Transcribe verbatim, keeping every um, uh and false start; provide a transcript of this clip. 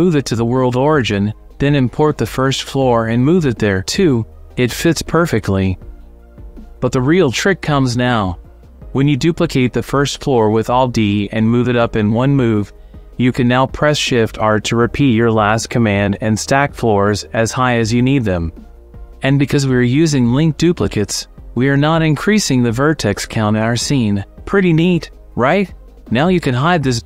move it to the world origin, then import the first floor and move it there too. It fits perfectly. But the real trick comes now. When you duplicate the first floor with Alt D and move it up in one move, you can now press Shift R to repeat your last command and stack floors as high as you need them. And because we are using linked duplicates, we are not increasing the vertex count in our scene. Pretty neat, right? Now you can hide this